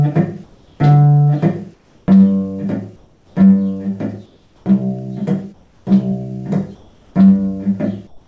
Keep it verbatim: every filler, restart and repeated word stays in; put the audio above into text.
(no speech)